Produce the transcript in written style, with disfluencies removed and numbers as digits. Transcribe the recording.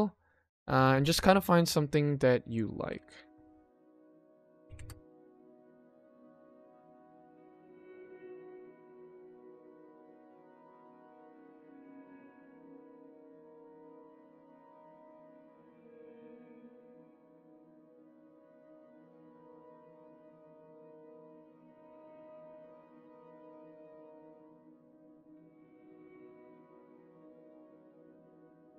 and just kind of find something that you like.